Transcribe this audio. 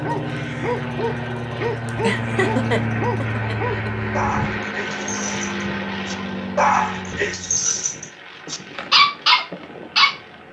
(no speech)